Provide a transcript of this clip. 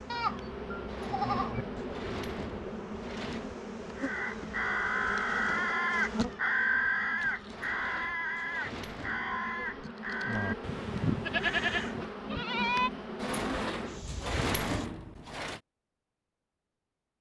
(no speech)